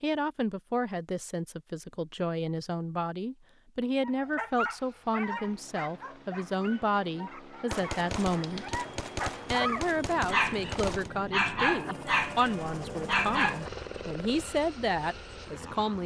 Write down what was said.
He had often before had this sense of physical joy in his own body, but he had never felt so fond of himself, of his own body, as at that moment. And whereabouts may Clover Cottage be? On Wandsworth Common. When he said that, as calmly